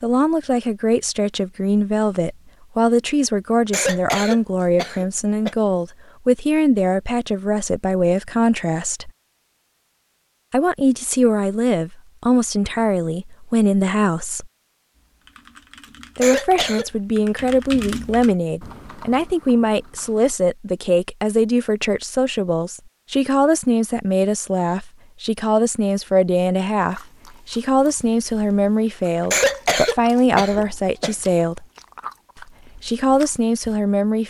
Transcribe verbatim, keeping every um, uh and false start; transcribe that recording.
The lawn looked like a great stretch of green velvet, while the trees were gorgeous in their autumn glory of crimson and gold, with here and there a patch of russet by way of contrast. "I want you to see where I live," almost entirely, when in the house. The refreshments would be incredibly weak lemonade, and I think we might solicit the cake as they do for church sociables. She called us names that made us laugh. She called us names for a day and a half. She called us names till her memory failed, but finally out of our sight she sailed. She called us names till her memory